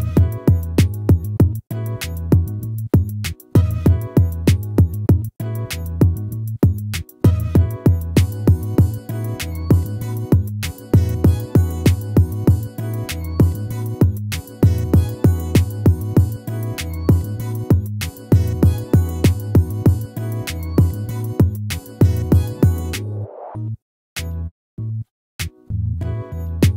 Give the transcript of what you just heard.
(no speech)